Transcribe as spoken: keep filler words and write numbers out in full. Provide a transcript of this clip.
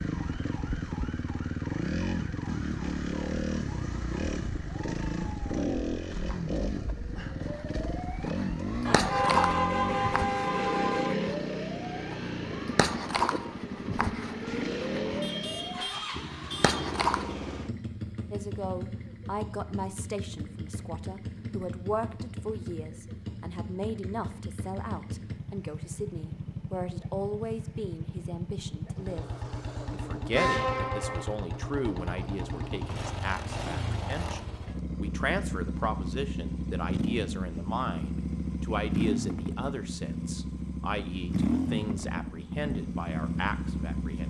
Years ago, I got my station from a squatter who had worked it for years and had made enough to sell out and go to Sydney, where it had always been his ambition to live. Forgetting that this was only true when ideas were taken as acts of apprehension, we transfer the proposition that ideas are in the mind to ideas in the other sense, that is to the things apprehended by our acts of apprehension.